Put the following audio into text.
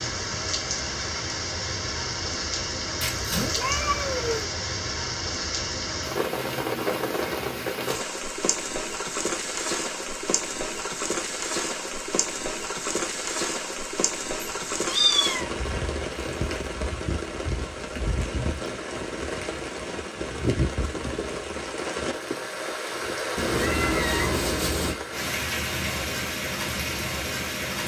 (no speech)